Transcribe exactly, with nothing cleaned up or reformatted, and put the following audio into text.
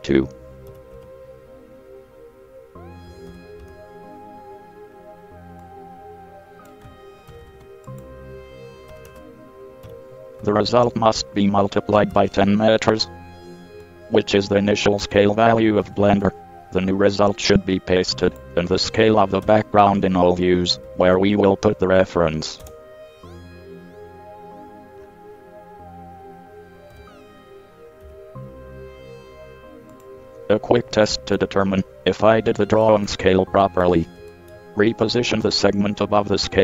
two, the result must be multiplied by ten meters, which is the initial scale value of Blender. The new result should be pasted in the scale of the background in all views, where we will put the reference. A quick test to determine if I did the drawing scale properly. Reposition the segment above the scale